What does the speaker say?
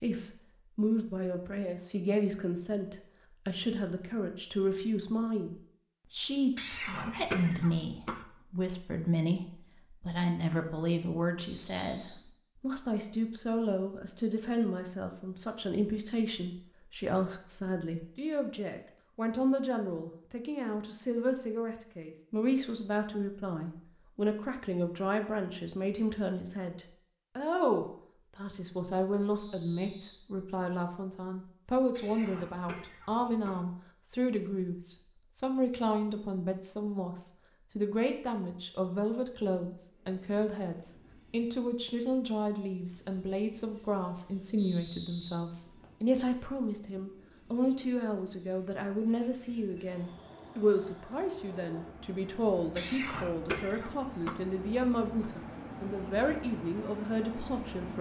If, moved by your prayers, he gave his consent, I should have the courage to refuse mine." "She threatened me," whispered Minnie, "but I never believe a word she says." "Must I stoop so low as to defend myself from such an imputation?" she asked sadly. "Do you object?" went on the General, taking out a silver cigarette case. Maurice was about to reply, when a crackling of dry branches made him turn his head. "Oh, that is what I will not admit," replied La Fontaine. Poets wandered about, arm in arm, through the grooves. Some reclined upon beds of moss, to the great damage of velvet clothes and curled heads, into which little dried leaves and blades of grass insinuated themselves. "And yet I promised him, only 2 hours ago, that I would never see you again." "It will surprise you, then, to be told that he called at her apartment in the Via Margutta on the very evening of her departure from